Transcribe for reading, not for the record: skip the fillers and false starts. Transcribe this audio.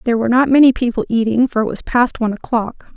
There were not many people eating, for it was past 1 o'clock.